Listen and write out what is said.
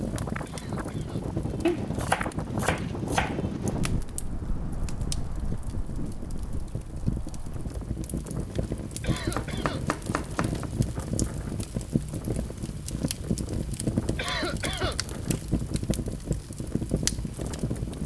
(no speech)